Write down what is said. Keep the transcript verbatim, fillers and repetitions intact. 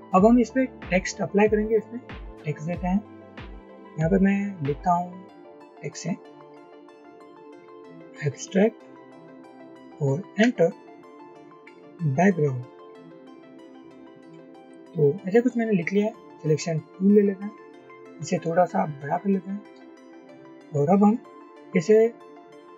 अब हम इस पर टेक्स्ट अप्लाई करेंगे। इस पर टेक्स्ट देते हैं, यहाँ पे मैं लिखता हूँ टेक्स्ट है एब्स्ट्रैक्ट और एंटर बैकग्राउंड। तो ऐसे कुछ मैंने लिख लिया है। सिलेक्शन टूल ले लेते हैं, इसे थोड़ा सा बड़ा कर लेते हैं और अब हम इसे